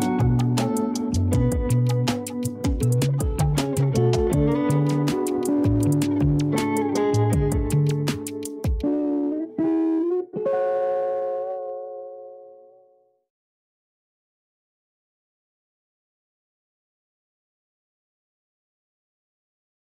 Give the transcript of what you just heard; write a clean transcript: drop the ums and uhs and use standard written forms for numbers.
(no speech)